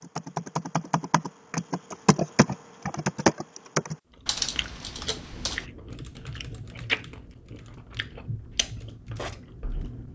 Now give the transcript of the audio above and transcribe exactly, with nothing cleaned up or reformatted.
(no speech)